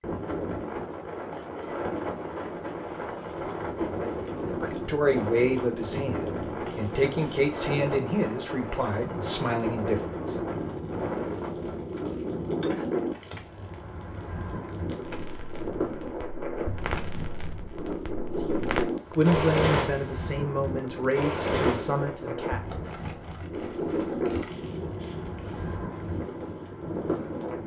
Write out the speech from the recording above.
Deprecatory wave of his hand, and taking Kate's hand in his, replied with smiling indifference. Gwynplaine then at the same moment raised to the summit a cap.